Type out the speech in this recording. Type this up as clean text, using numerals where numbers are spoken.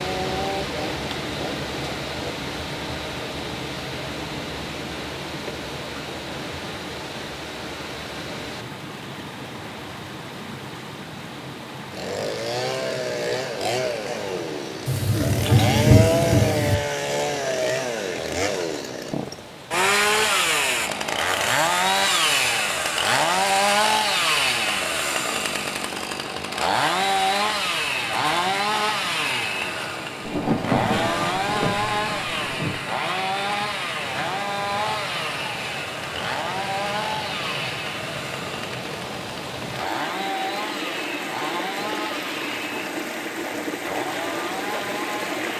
(no speech)